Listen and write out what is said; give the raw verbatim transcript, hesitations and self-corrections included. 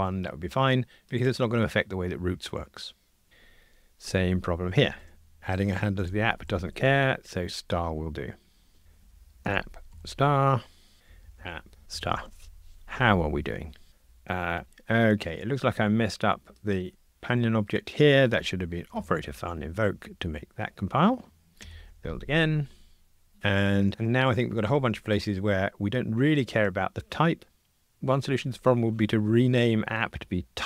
one, that would be fine, because it's not going to affect the way that Roots works. Same problem here. Adding a handler to the app doesn't care, so star will do. App star, app star. How are we doing? Uh, okay, it looks like I messed up the Panion object here. That should have been operator fun invoke to make that compile. Build again. And now I think we've got a whole bunch of places where we don't really care about the type. One solution from would be to rename app to be